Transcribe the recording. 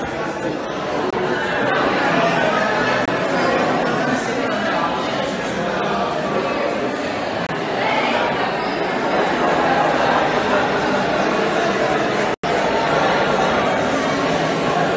(no speech)